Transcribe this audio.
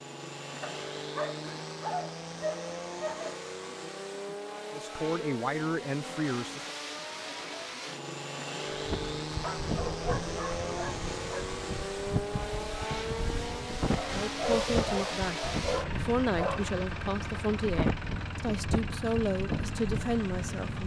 Toward a wider and freer system. Closer to look back. Before night we shall have passed the frontier, but I stooped so low as to defend myself.